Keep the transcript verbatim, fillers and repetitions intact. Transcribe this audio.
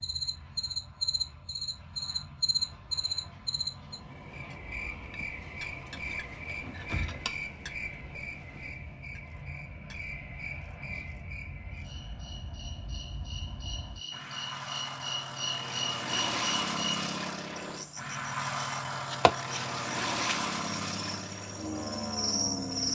(no speech)